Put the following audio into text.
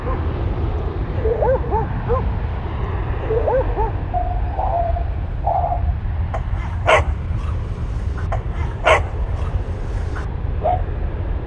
(no speech)